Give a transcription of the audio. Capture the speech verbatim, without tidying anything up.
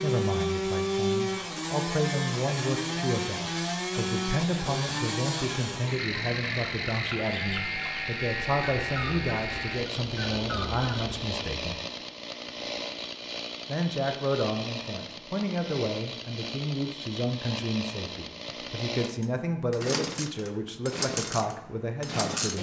"Never mind," replied Tony. "I'll play them one with two of them. But depend upon it they won't be contented with having got the donkey out of me, but they'll try by some new dodge to get something more, or I'm much mistaken." Then Jack rode on in front, pointing out the way, and the king reached his own country in safety. But he could see nothing but a little creature which looked like a cock, with a hedgehog sitting